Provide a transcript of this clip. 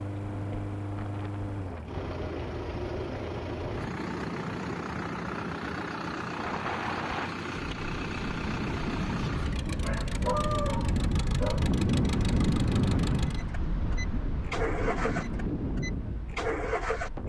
(no speech)